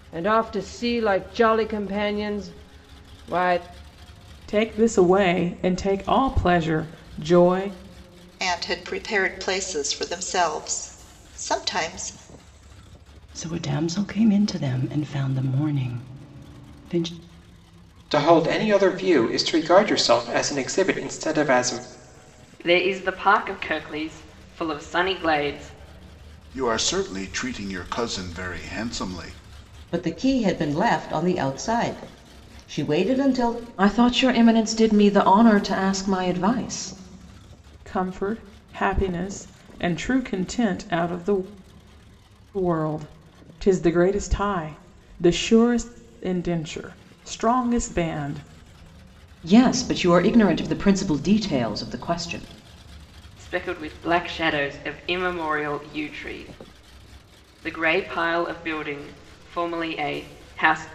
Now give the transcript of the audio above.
and off to sea like jolly companions, why... Take this away, and take all pleasure, joy. And had prepared places for themselves. Sometimes. So a damsel came in to them and found them mourning. Then to hold any other view is to regard yourself as an exhibit instead of as a... There is the park of Kirklees, full of sunny glades. You are certainly treating your cousin very handsomely. But the key had been left on the outside. She waited until... I thought your eminence did me the honor to ask my advice. Comfort, happiness, and true content out of the world. 'Tis the greatest tie, the surest indenture, strongest band. Yes, but you are ignorant of the principal details of the question. Speckled with black shadows of immemorial yew trees. The grey pile of building, formerly a house